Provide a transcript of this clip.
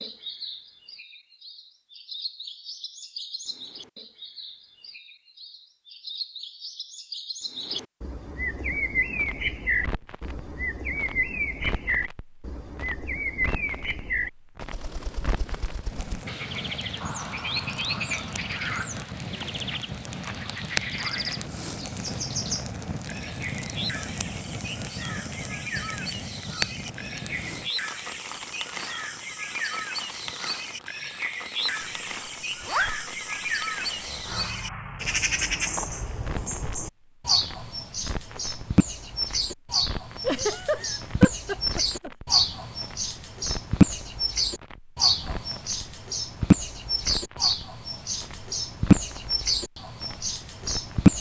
(no speech)